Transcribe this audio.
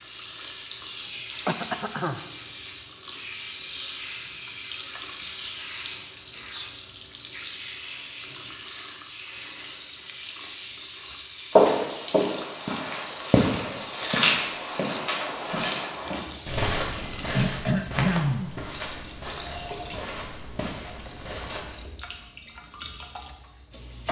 (no speech)